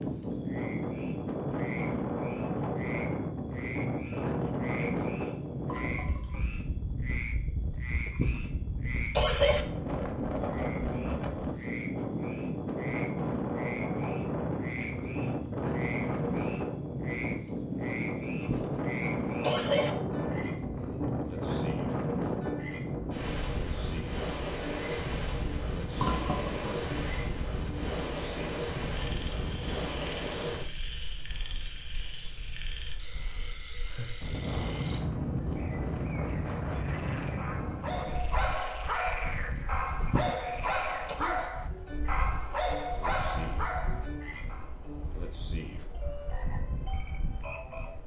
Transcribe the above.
Let's see.